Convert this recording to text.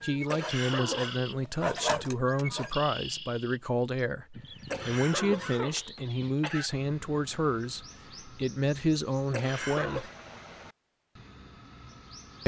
She, like him, was evidently touched, to her own surprise, by the recalled air, and when she had finished, and he moved his hand towards hers, it met his own halfway.